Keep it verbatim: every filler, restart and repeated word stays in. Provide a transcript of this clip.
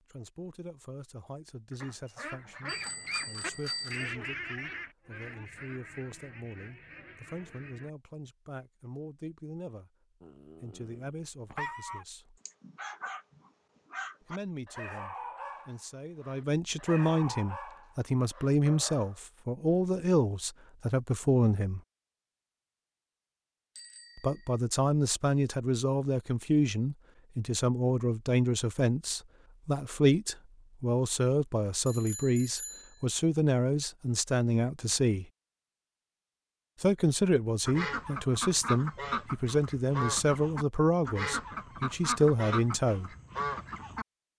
Transported at first to heights of dizzy satisfaction and swift and easy victory of their inferior four-step morning, the Frenchman was now plunged back and more deeply than ever into the abyss of hopelessness. Commend me to him, and say that I venture to remind him that he must blame himself for all the ills that have befallen him. But by the time the Spaniards had resolved their confusion into some order of dangerous offence, that fleet, well served by a southerly breeze, was through the Narrows and standing out to sea. So considerate was he that to assist them he presented them with several of the piraguas which he still had in tow.